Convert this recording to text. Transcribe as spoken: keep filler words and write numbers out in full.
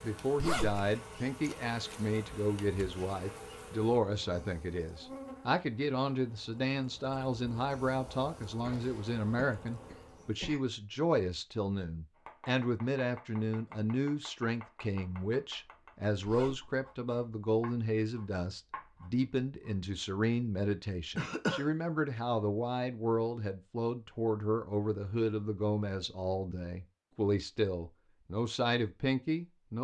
Before he died, Pinky asked me to go get his wife, Dolores, I think it is. I could get onto the sedan styles in highbrow talk as long as it was in American, but she was joyous till noon. And with mid-afternoon, a new strength came, which, as Rose crept above the golden haze of dust, deepened into serene meditation. She remembered how the wide world had flowed toward her over the hood of the Gomez all day. Equally still. No sight of Pinky, no